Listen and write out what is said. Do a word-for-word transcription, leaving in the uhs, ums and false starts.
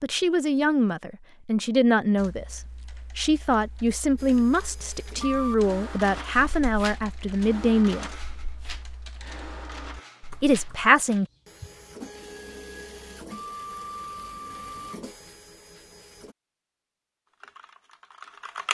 But she was a young mother, and she did not know this. She thought you simply must stick to your rule about half an hour after the midday meal. It is passing.